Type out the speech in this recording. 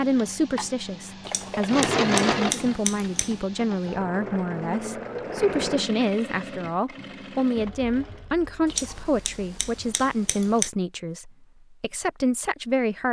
Aladdin was superstitious. As most ignorant and simple-minded people generally are, more or less, superstition is, after all, only a dim, unconscious poetry which is latent in most natures, except in such very hard